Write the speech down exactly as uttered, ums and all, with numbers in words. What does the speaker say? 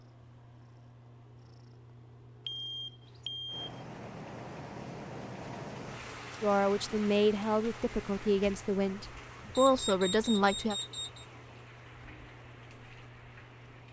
roar which the maid held with difficulty against the wind. Boilsilver doesn't like to have